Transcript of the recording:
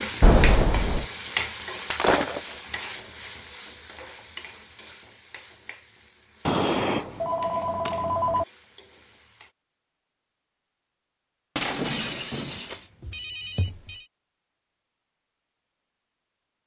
(no speech)